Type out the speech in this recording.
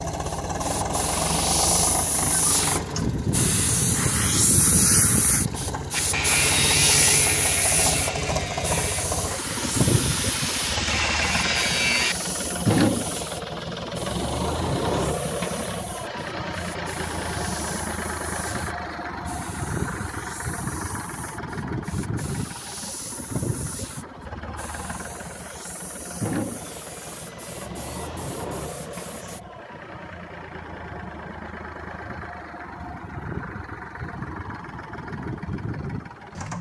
(no speech)